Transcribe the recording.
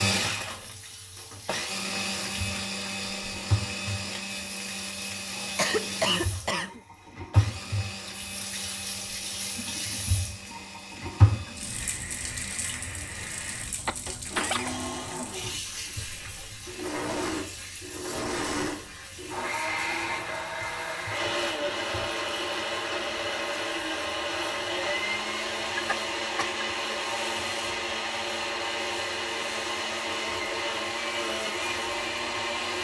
(no speech)